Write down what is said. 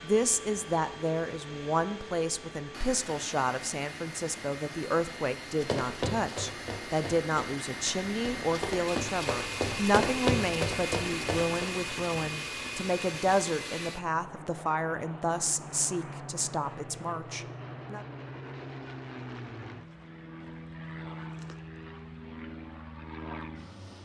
This is that there is one place within pistol shot of San Francisco that the earthquake did not touch, that did not lose a chimney or feel a tremor. Nothing remains but to meet ruin with ruin, to make a desert in the path of the fire and thus seek to stop its march.